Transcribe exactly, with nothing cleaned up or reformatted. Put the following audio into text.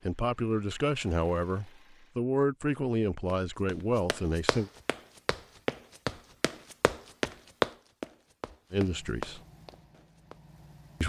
In popular discussion, however, the word frequently implies great wealth in a single industries.